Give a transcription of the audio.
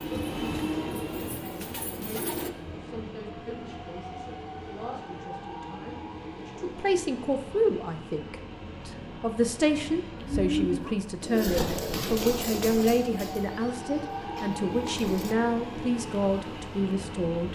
Place in Corfu, I think, of the station, so she was pleased to term it, from which her young lady had been ousted, and to which she was now, please God, to be restored.